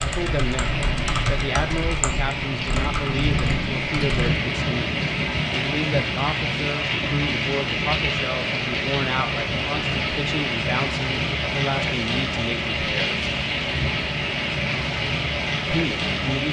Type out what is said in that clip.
I told them now that the admirals and captains do not believe that the torpedo boat could sink. They believe that the officers and crew aboard the cockle shell have been worn out by the constant pitching and bouncing and the everlasting need to make repairs.